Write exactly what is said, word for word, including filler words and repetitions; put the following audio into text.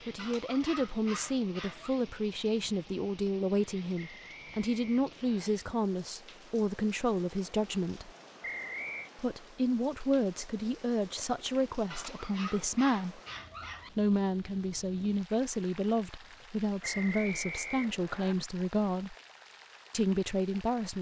But he had entered upon the scene with a full appreciation of the ordeal awaiting him, and he did not lose his calmness or the control of his judgment. But in what words could he urge such a request upon this man? No man can be so universally beloved without some very substantial claims to regard. Ting betrayed embarrassment